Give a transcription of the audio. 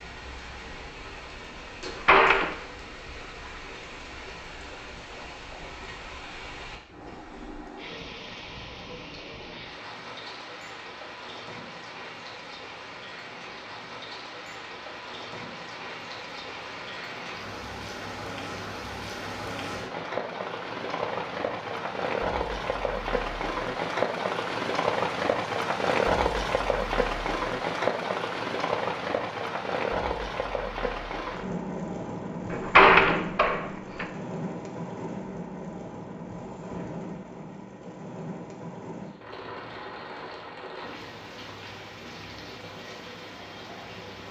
(no speech)